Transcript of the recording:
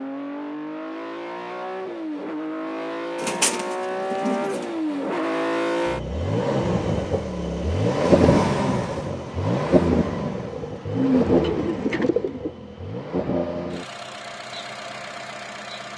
(no speech)